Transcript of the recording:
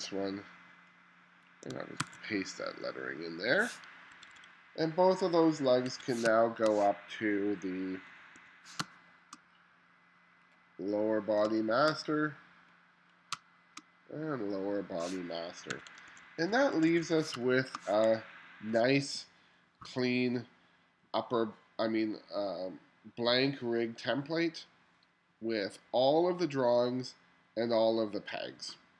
this one. And I'll just paste that lettering in there. And both of those legs can now go up to the lower body master and lower body master. And that leaves us with a nice, clean blank rig template with all of the drawings and all of the pegs.